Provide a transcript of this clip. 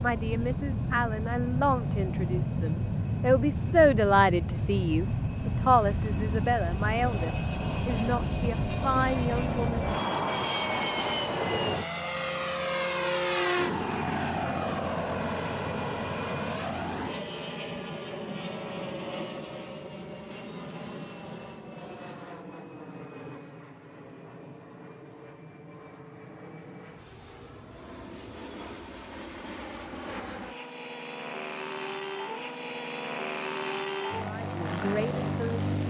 My dear Mrs. Allen, I long to introduce them. They will be so delighted to see you. The tallest is Isabella, my eldest. Is not she a fine young woman?" Greatest felicity